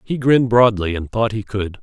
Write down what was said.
He grinned broadly and thought he could.